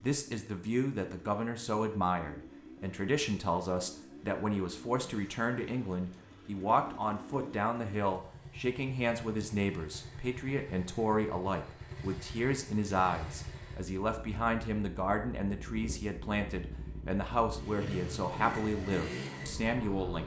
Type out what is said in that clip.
This is the view that the governor so admired, and tradition tells us that when he was forced to return to England, he walked on foot down the hill, shaking hands with his neighbors, patriot and Tory alike, with tears in his eyes, as he left behind him the garden and the trees he had planted, and the house where he had so happily lived. Samuel Lincoln.